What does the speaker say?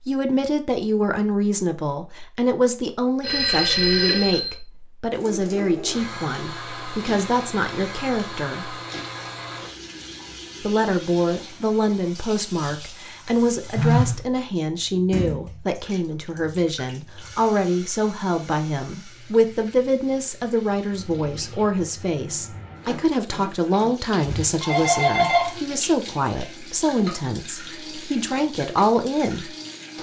You admitted that you were unreasonable, and it was the only concession you would make, but it was a very cheap one, because that's not your character. The letter bore the London postmark and was addressed in a hand she knew, that came into her vision, already so held by him, with the vividness of the writer's voice or his face. I could have talked a long time to such a listener. He was so quiet, so intense. He drank it all in.